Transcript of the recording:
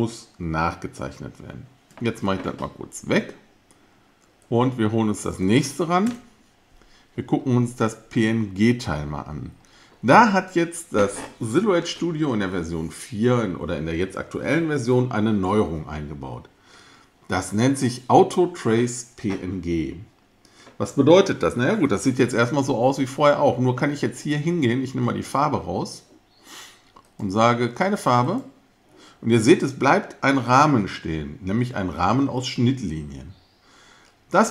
muss nachgezeichnet werden. Jetzt mache ich das mal kurz weg. Und wir holen uns das nächste ran. Wir gucken uns das PNG-Teil mal an. Da hat jetzt das Silhouette Studio in der Version 4 oder in der jetzt aktuellen Version eine Neuerung eingebaut. Das nennt sich Auto Trace PNG. Was bedeutet das? Naja gut, das sieht jetzt erstmal so aus wie vorher auch. Nur kann ich jetzt hier hingehen, ich nehme mal die Farbe raus und sage keine Farbe. Und ihr seht, es bleibt ein Rahmen stehen, nämlich ein Rahmen aus Schnittlinien.